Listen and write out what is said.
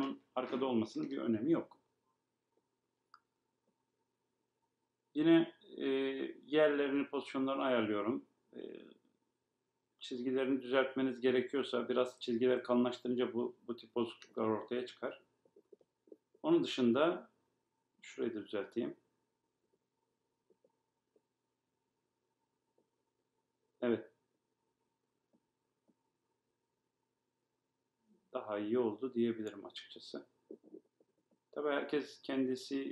arkada olmasının bir önemi yok. Yine yerlerini, pozisyonlarını ayarlıyorum. Çizgilerini düzeltmeniz gerekiyorsa biraz çizgiler kalınlaştırınca bu tip bozukluklar ortaya çıkar. Onun dışında şurayı da düzelteyim. Evet. Daha iyi oldu diyebilirim açıkçası. Tabii herkes kendisi